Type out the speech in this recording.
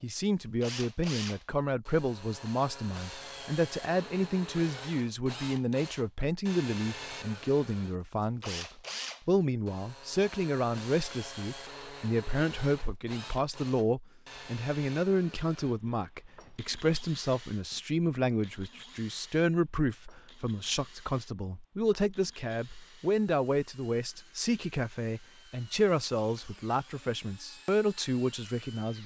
He seemed to be of the opinion that Comrade Prebles was the mastermind, and that to add anything to his views would be in the nature of painting the lily and gilding the refined gold. Bill, meanwhile, circling around restlessly in the apparent hope of getting past the law and having another encounter with Mike, expressed himself in a stream of language which drew stern reproof from the shocked constable. "We will take this cab, wend our way to the west, seek a cafe, and cheer ourselves with light refreshments." A word or two which was recognizable